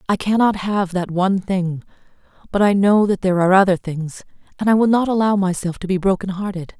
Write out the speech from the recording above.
I cannot have that one thing, but I know that there are other things, and I will not allow myself to be broken-hearted.